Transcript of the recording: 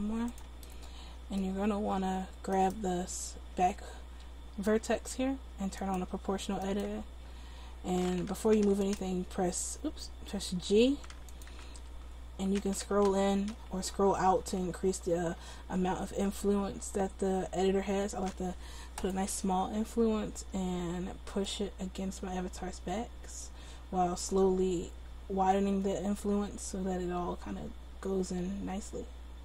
And you're going to want to grab this back vertex here and turn on the proportional editor. And before you move anything, press G, and you can scroll in or scroll out to increase the amount of influence that the editor has. I like to put a nice small influence and push it against my avatar's backs while slowly widening the influence so that it all kind of goes in nicely.